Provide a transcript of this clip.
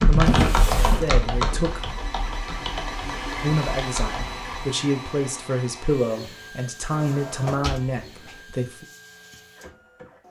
The monkey dead, they took Rune of Exile, which he had placed for his pillow, and tying it to my neck, they